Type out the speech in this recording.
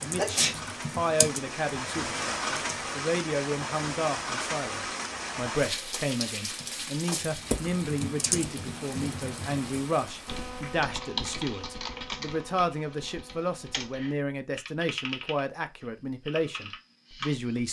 Mitch high over the cabin superstructure, the radio room hung dark and silent. My breath came again. Anita nimbly retreated before Mito's angry rush. He dashed at the stewards. The retarding of the ship's velocity when nearing a destination required accurate manipulation. Visually